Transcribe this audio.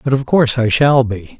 But of course I shall be.